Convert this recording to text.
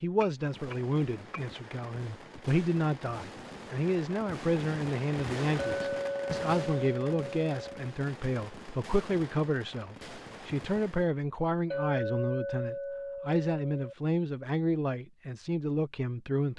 He was desperately wounded, answered Calhoun, but he did not die, and he is now a prisoner in the hand of the Yankees. Miss Osborne gave a little gasp and turned pale, but quickly recovered herself. She turned a pair of inquiring eyes on the lieutenant, eyes that emitted flames of angry light and seemed to look him through and through.